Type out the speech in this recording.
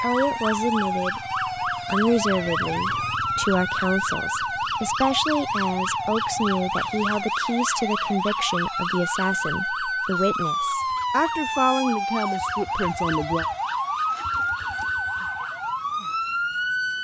Eliot was admitted unreservedly to our councils, especially as Oakes knew that he held the keys to the conviction of the assassin, the witness. After following the camel's footprints on the ground,